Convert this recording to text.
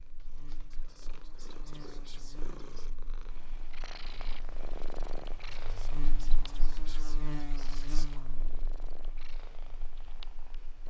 (no speech)